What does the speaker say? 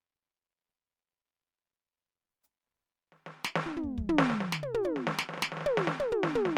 (no speech)